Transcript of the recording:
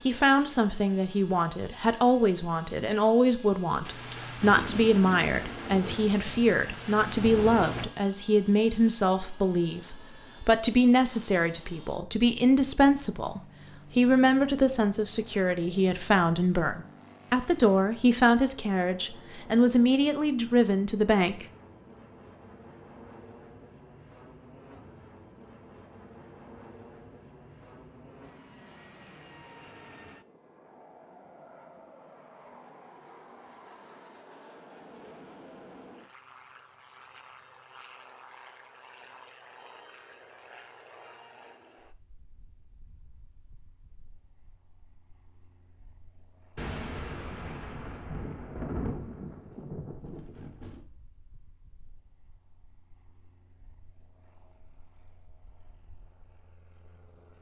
He found something that he wanted, had always wanted, and always would want: not to be admired, as he had feared; not to be loved, as he had made himself believe; but to be necessary to people, to be indispensable. He remembered the sense of security he had found in Byrne. At the door he found his carriage, and was immediately driven to the bank.